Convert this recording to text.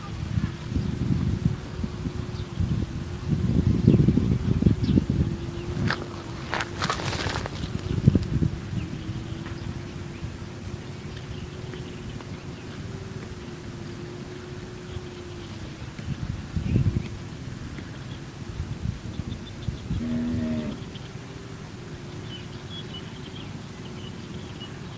(no speech)